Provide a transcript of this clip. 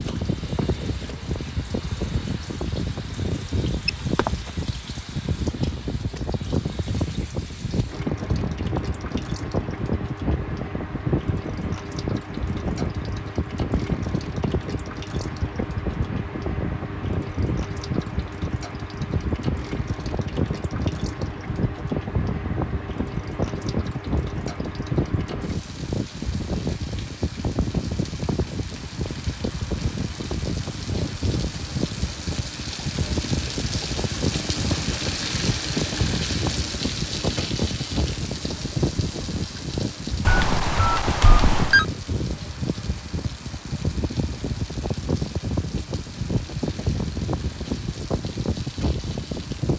(no speech)